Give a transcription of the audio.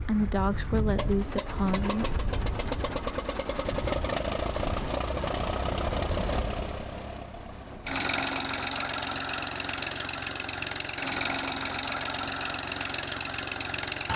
and the dogs were let loose upon